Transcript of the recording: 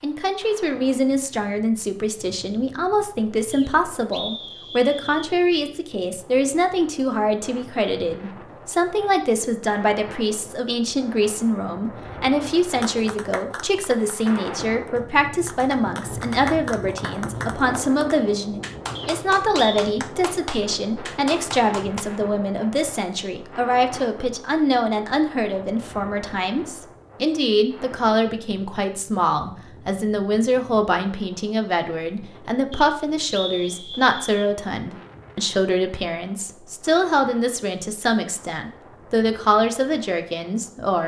In countries where reason is stronger than superstition, we almost think this impossible. Where the contrary is the case, there is nothing too hard to be credited. Something like this was done by the priests of ancient Greece and Rome, and a few centuries ago, tricks of the same nature were practiced by the monks and other libertines upon some of the visionaries. It's not the levity, dissipation, and extravagance of the women of this century arrived to a pitch unknown and unheard of in former times. Indeed, the collar became quite small, as in the Windsor Holbein painting of Edward, and the puff in the shoulders, not so rotund, shouldered appearance, still held in this reign to some extent, though the collars of the jerkins, or